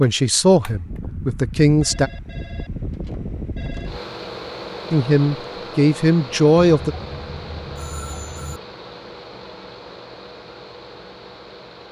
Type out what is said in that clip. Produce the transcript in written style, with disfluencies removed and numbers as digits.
when she saw him with the king standing him, gave him joy of the